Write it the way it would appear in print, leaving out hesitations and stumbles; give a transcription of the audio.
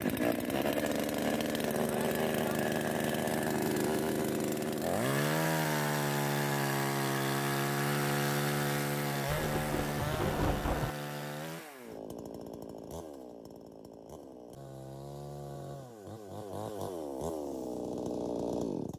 (no speech)